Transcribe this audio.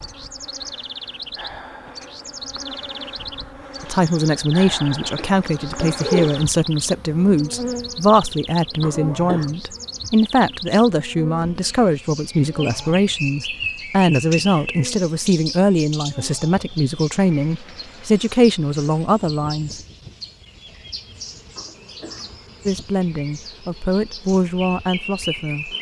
Titles and explanations, which are calculated to place the hero in certain receptive moods, vastly add to his enjoyment. In fact, the elder Schumann discouraged Robert's musical aspirations, and as a result, instead of receiving early in life a systematic musical training, his education was along other lines. This blending of poet, bourgeois and philosopher